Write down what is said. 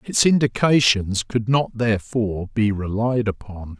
Its indications could not therefore be relied upon.